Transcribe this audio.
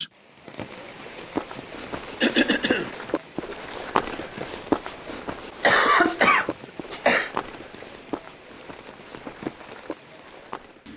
(no speech)